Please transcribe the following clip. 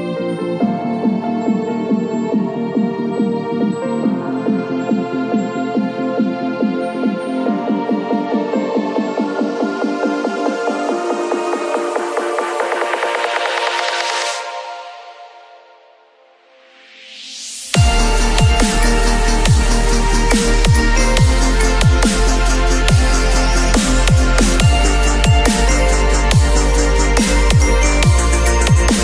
(no speech)